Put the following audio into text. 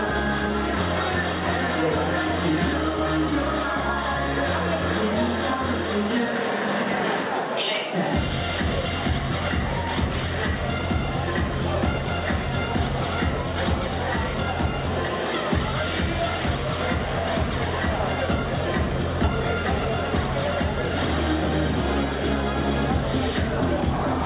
(no speech)